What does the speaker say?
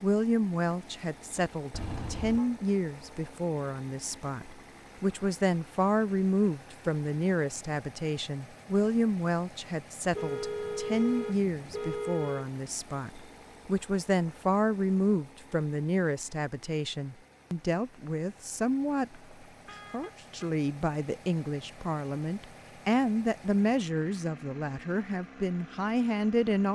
William Welch had settled 10 years before on this spot, which was then far removed from the nearest habitation. William Welch had settled 10 years before on this spot, which was then far removed from the nearest habitation, dealt with somewhat harshly by the English Parliament, and that the measures of the latter have been high-handed and